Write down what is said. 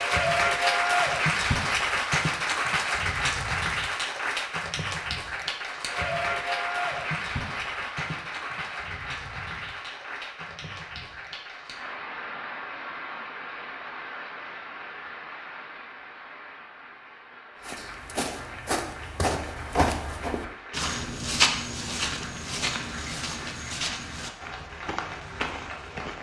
(no speech)